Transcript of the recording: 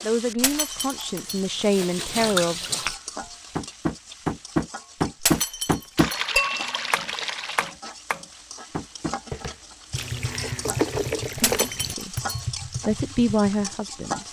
There was a gleam of conscience in the shame and terror of... Let it be by her husband.